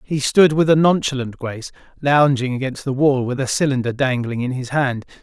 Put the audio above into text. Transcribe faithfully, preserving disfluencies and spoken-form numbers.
He stood with a nonchalant grace, lounging against the wall with a cylinder dangling in his hand,